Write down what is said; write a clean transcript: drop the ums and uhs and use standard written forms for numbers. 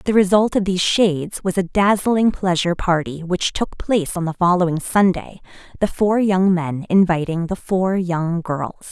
The result of these shades was a dazzling pleasure party which took place on the following Sunday, the 4 young men inviting the 4 young girls.